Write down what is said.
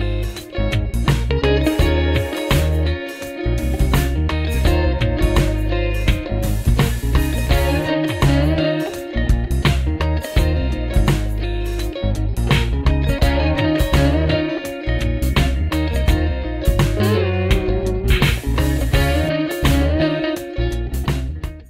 (no speech)